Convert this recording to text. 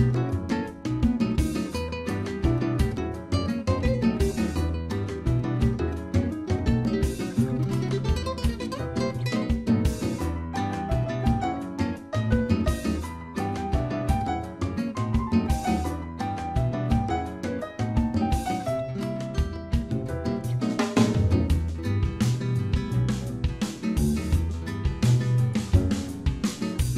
(no speech)